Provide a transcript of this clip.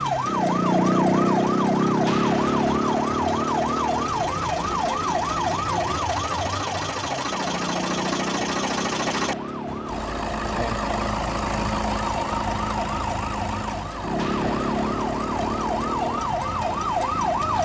(no speech)